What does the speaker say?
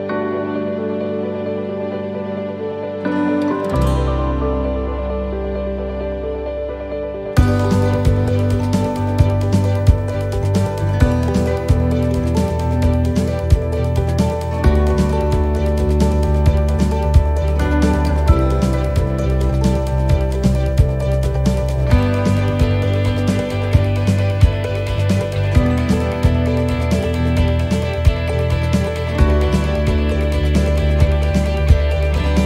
(no speech)